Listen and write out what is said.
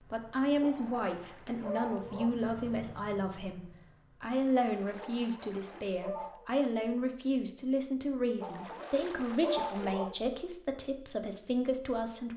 But I am his wife, and none of you love him as I love him. I alone refuse to despair. I alone refuse to listen to reason. The incorrigible Major kissed the tips of his fingers to us and